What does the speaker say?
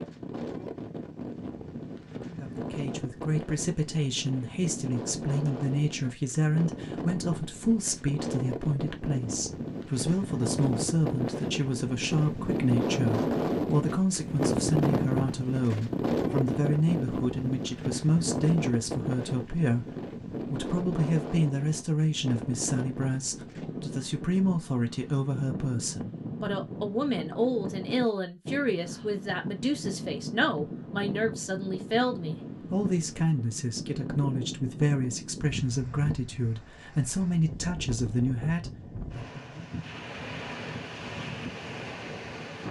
The cage with great precipitation, hastily explaining the nature of his errand, went off at full speed to the appointed place. It was well for the small servant that she was of a sharp, quick nature, or the consequence of sending her out alone, from the very neighbourhood in which it was most dangerous for her to appear, would probably have been the restoration of Miss Sally Brass to the supreme authority over her person. But a woman, old and ill and furious, with that Medusa's face, no! My nerves suddenly failed me. All these kindnesses get acknowledged with various expressions of gratitude, and so many touches of the new hat